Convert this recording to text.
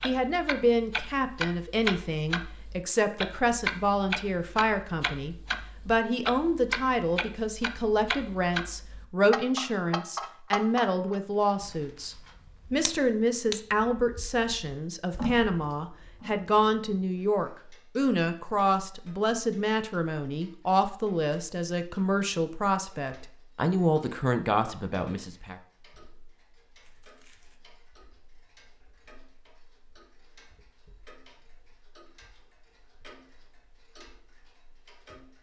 He had never been captain of anything except the Crescent Volunteer Fire Company, but he owned the title because he collected rents, wrote insurance, and meddled with lawsuits. Mr. and Mrs. Albert Sessions of Panama had gone to New York. Una crossed Blessed Matrimony off the list as a commercial prospect. I knew all the current gossip about Mrs. Pack.